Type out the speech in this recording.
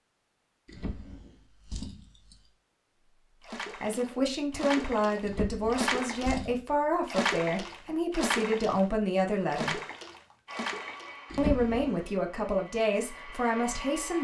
As if wishing to imply that the divorce was yet a far-off affair, and he proceeded to open the other letter. I only remain with you a couple of days, for I must hasten